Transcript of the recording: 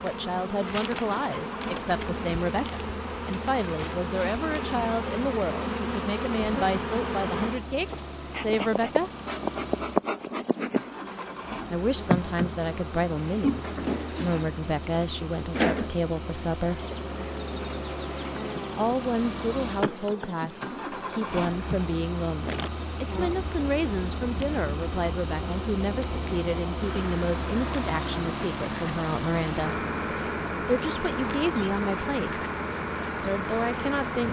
What child had wonderful eyes, except the same Rebecca? And finally, was there ever a child in the world who could make a man buy soap by the 100 cakes, save Rebecca? I wish sometimes that I could bridle minis, murmured Rebecca as she went to set the table for supper. All one's little household tasks keep one from being lonely. It's my nuts and raisins from dinner, replied Rebecca, who never succeeded in keeping the most innocent action a secret from her Aunt Miranda. They're just what you gave me on my plate, answered, though I cannot think